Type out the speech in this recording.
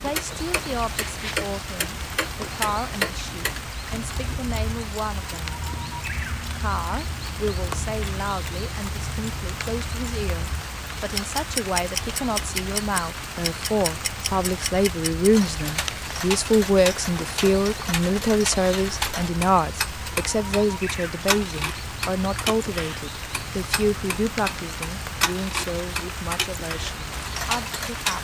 Place 2 of the objects before him, the car and the sheep, and speak the name of one of them. Car, we will say loudly and distinctly close to his ear, but in such a way that he cannot see your mouth. Therefore, public slavery ruins them. Useful works in the field, in military service, and in arts, except those which are debasing, are not cultivated, the few who do practice them doing so with much aversion. Ad hoc.